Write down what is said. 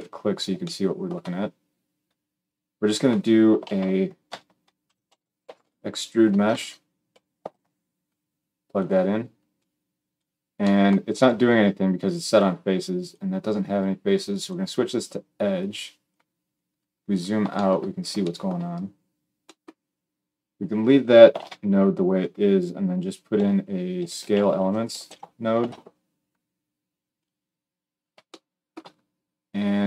click so you can see what we're looking at. We're just going to do a extrude mesh. Plug that in. And it's not doing anything because it's set on faces, and that doesn't have any faces, so we're going to switch this to edge. If we zoom out, we can see what's going on. We can leave that node the way it is and then just put in a scale elements node. And